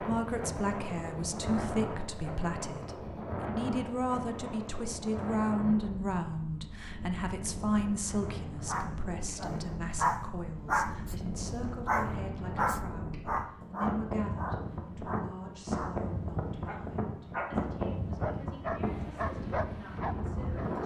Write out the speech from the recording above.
Margaret's black hair was too thick to be plaited. It needed rather to be twisted round and have its fine silkiness compressed into massive coils that encircled her head like a crown, and then were gathered into a large spiral knot behind.